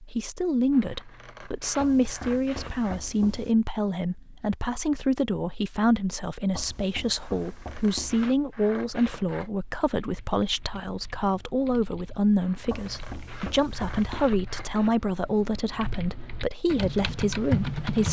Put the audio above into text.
He still lingered, but some mysterious power seemed to impel him, and passing through the door he found himself in a spacious hall, whose ceiling, walls, and floor were covered with polished tiles carved all over with unknown figures. I jumped up and hurried to tell my brother all that had happened, but he had left his room, and his